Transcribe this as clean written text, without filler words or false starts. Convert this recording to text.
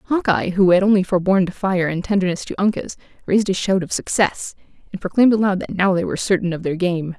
Hawkeye, who had only forborne to fire in tenderness to Uncas, raised a shout of success, and proclaimed aloud that now they were certain of their game.